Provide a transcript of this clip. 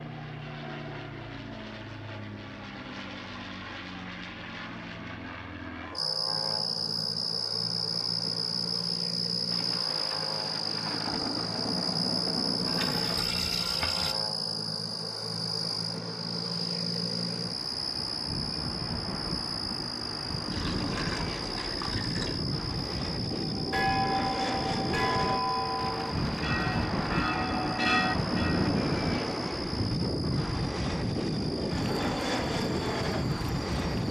(no speech)